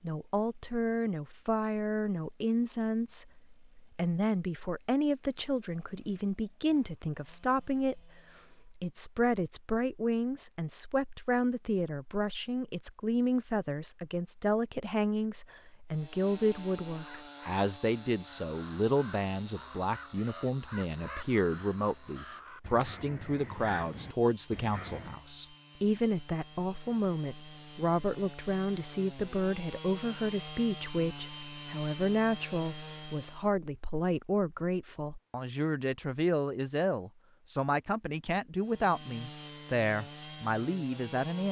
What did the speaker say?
no altar, no fire, no incense. And then, before any of the children could even begin to think of stopping it, it spread its bright wings and swept round the theatre, brushing its gleaming feathers against delicate hangings and gilded woodwork. As they did so, little bands of black uniformed men appeared remotely, thrusting through the crowds towards the council house. Even at that awful moment, Robert looked round to see if the bird had overheard a speech which, however natural, was hardly polite or grateful. Monsieur de Treville is ill, so my company can't do without me. There, my leave is at an end.